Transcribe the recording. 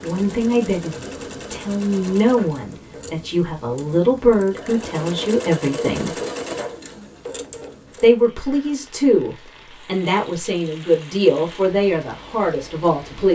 One thing I beg of you, tell no one that you have a little bird who tells you everything." They were pleased too, and that was saying a good deal, for they are the hardest of all to please.